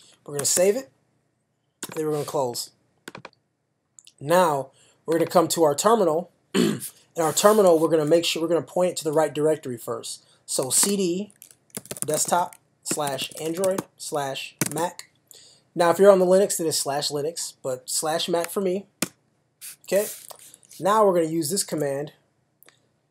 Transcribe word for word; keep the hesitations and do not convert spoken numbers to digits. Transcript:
We're going to save it. Then we're going to close. Now we're going to come to our terminal. In our terminal, we're going to make sure we're going to point it to the right directory first. So cd desktop slash Android slash Mac. Now if you're on the Linux, then it's slash Linux, but slash Mac for me. Okay. Now we're going to use this command